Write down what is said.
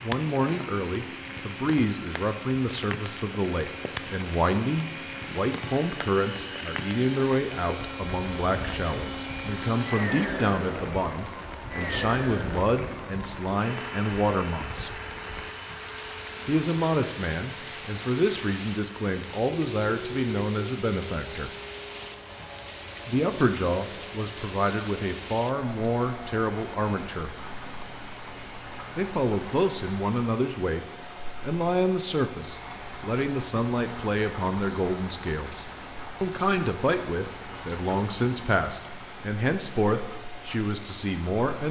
One morning early, a breeze is ruffling the surface of the lake, and winding, white foam currents are eating their way out among black shallows. They come from deep down at the bottom and shine with mud and slime and water moss. He is a modest man, and for this reason disclaimed all desire to be known as a benefactor. The upper jaw was provided with a far more terrible armature. They follow close in one another's wake and lie on the surface, letting the sunlight play upon their golden scales. Some kind to fight with had long since passed, and henceforth she was to see more and